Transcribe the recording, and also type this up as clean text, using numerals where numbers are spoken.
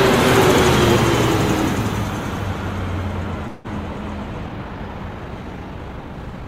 (no speech)